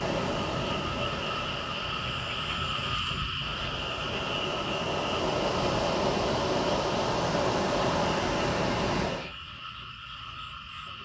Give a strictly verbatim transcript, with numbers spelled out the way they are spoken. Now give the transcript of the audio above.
(no speech)